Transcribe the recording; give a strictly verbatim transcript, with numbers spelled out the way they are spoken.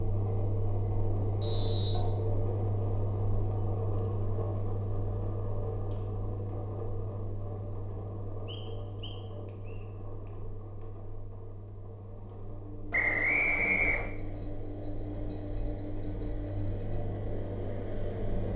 (no speech)